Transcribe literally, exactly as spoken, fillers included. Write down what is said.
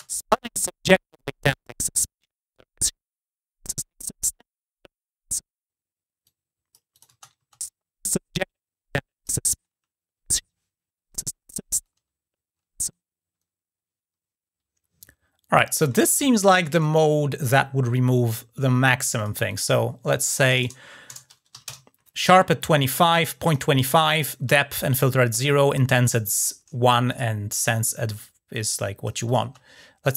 Spotting subjectively tempting suspicion. Subjectively tempting suspicion. All right, so this seems like the mode that would remove the maximum thing. So let's say sharp at twenty-five, point two five, depth and filter at zero, intense at one, and sense at is like what you want. Let's